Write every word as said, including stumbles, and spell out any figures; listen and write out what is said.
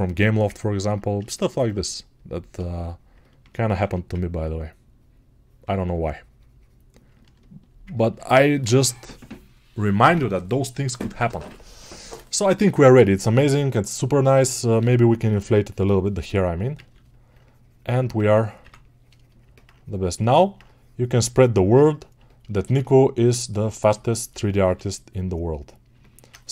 from Gameloft, for example, stuff like this. That uh, kind of happened to me, by the way. I don't know why. But I just remind you that those things could happen. So I think we are ready. It's amazing, it's super nice. Uh, maybe we can inflate it a little bit, the hair I mean. And we are the best. Now you can spread the word that Nico is the fastest three D artist in the world.